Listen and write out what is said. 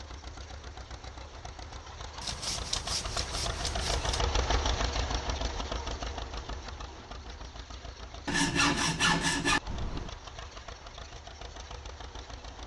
(no speech)